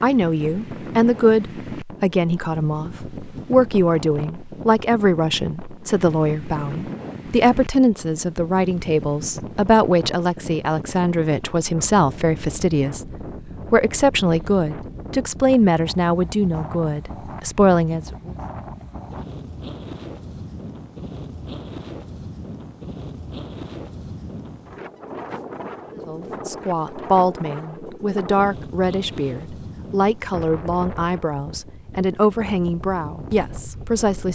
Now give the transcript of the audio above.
I know you, and the good," again he cut him off, "work you are doing, like every Russian," said the lawyer, bowing. The appurtenances of the writing tables, about which Alexey Alexandrovitch was himself very fastidious, were exceptionally good. To explain matters now would do no good, spoiling as it would. Little, squat, bald man, with a dark, reddish beard, light-colored long eyebrows, and an overhanging brow. Yes, precisely